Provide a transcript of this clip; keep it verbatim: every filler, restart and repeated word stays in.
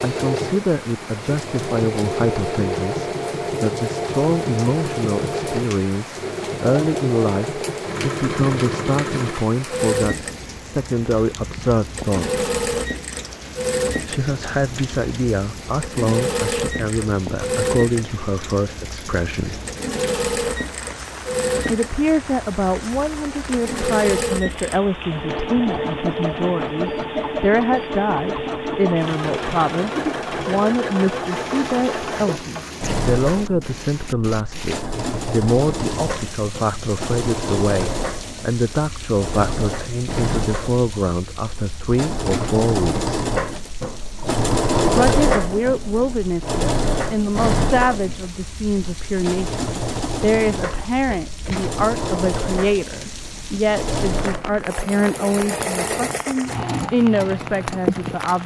I consider it a justifiable hypothesis that the strong emotional experience early in life has become the starting point for that secondary absurd thought. She has had this idea as long as she can remember, according to her first expression. It appears that about one hundred years prior to Mister Ellison's attainment of his majority, there had died, in a remote province, one Mister Hubert Ellison. The longer the symptom lasted, the more the optical factor faded away, and the tactual factor came into the foreground after three or four weeks. Rugged of wildernesses, in the most savage of the scenes of pure nature, there is apparent in the art of a creator. Yet is this art apparent only to reflection? In no respect has it the obvious